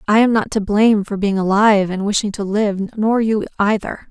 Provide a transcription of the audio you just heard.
I am not to blame for being alive and wishing to live, nor you either.